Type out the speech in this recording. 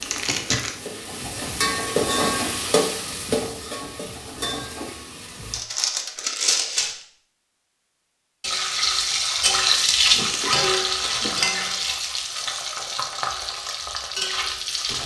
(no speech)